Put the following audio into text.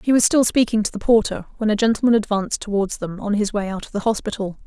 He was still speaking to the porter when a gentleman advanced towards them on his way out of the hospital.